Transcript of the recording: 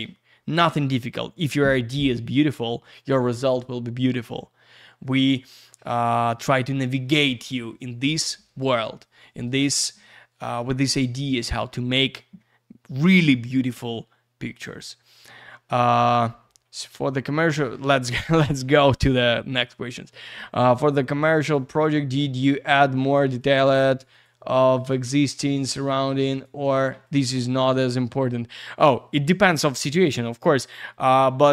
Nothing difficult. If your idea is beautiful, your result will be beautiful. We try to navigate you in this world, in this with these ideas, how to make really beautiful pictures. For the commercial, let's go to the next questions. For the commercial project, did you add more detailed of existing surrounding, or this is not as important? Oh, it depends of situation, of course, but